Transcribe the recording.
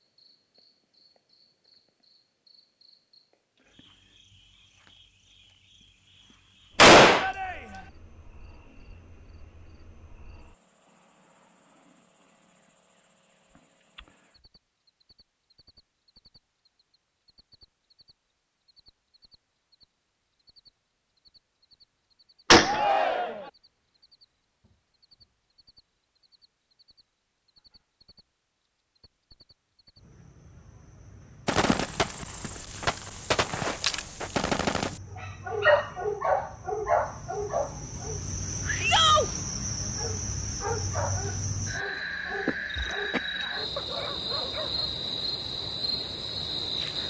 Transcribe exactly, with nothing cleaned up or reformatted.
(no speech)